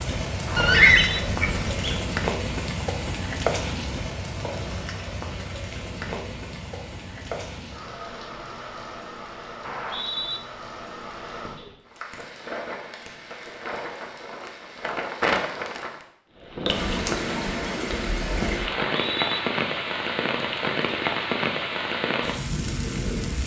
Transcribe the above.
(no speech)